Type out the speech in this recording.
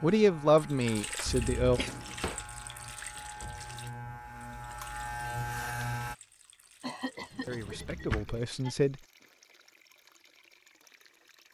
Would he have loved me, said the Earl. A very respectable person said,